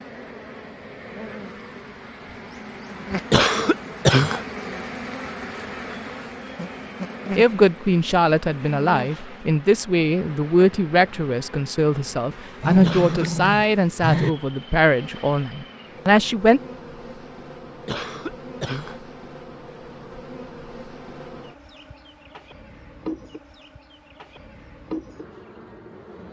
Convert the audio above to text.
If good Queen Charlotte had been alive, in this way the worthy rectoress consoled herself, and her daughter sighed and sat over the peerage all night. And as she went